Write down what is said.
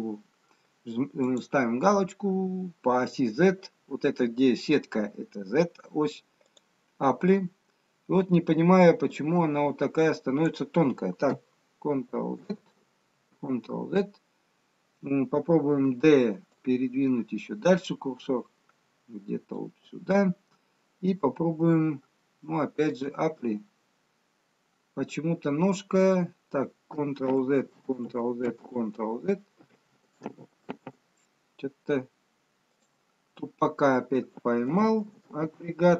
ставим галочку по оси Z. Вот это где сетка, это Z ось Apply. И вот не понимаю, почему она вот такая становится тонкая. Так, Ctrl-Z. Ctrl-Z. Попробуем D передвинуть еще дальше курсор. Где-то вот сюда. И попробуем, ну опять же, Apply. Почему-то ножка. Так, Ctrl-Z, Ctrl-Z, Ctrl-Z. Что-то тупака опять поймал агрегат.